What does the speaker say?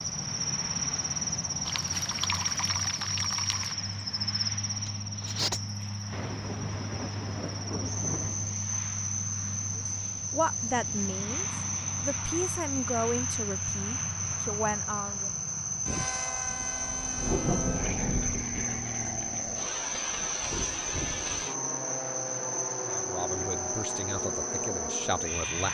What that means? The piece I'm going to repeat, he went on. Robin Hood bursting out of the thicket and shouting with laughter.